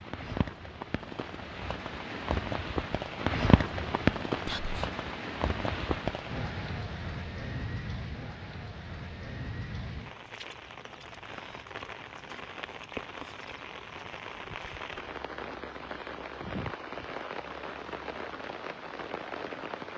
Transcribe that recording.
(no speech)